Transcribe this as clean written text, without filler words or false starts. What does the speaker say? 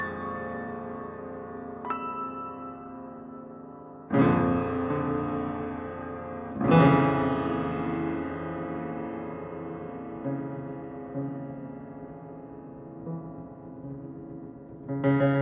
(no speech)